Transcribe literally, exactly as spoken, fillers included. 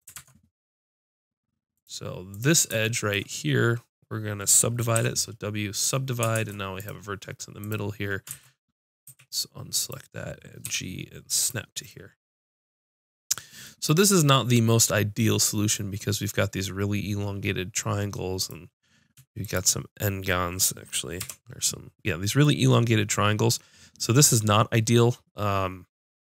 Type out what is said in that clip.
So this edge right here, we're going to subdivide it. So W subdivide, and now we have a vertex in the middle here. Let's unselect that and G and snap to here. So this is not the most ideal solution because we've got these really elongated triangles and we've got some n-gons actually, or some, yeah, these really elongated triangles. So this is not ideal. Um,